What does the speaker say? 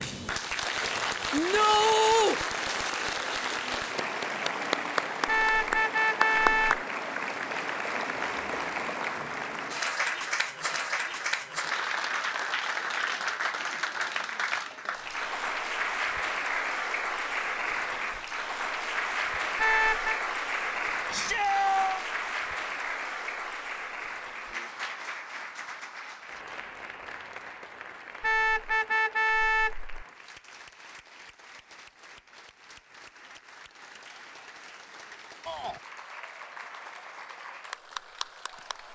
No!